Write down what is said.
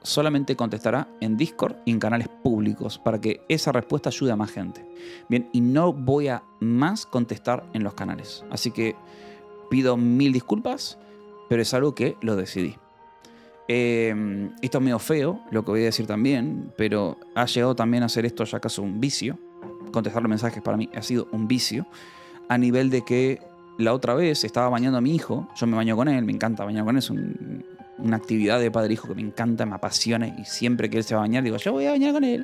solamente contestará en Discord y en canales públicos para que esa respuesta ayude a más gente. Bien, y no voy a más contestar en los canales. Así que pido 1000 disculpas, pero es algo que lo decidí. Esto es medio feo, lo que voy a decir también, pero ha llegado también a ser esto ya casi un vicio. Contestar los mensajes para mí ha sido un vicio, a nivel de que la otra vez estaba bañando a mi hijo, yo me baño con él, me encanta bañar con él, es una actividad de padre-hijo que me encanta, me apasiona, y siempre que él se va a bañar digo, yo voy a bañar con él.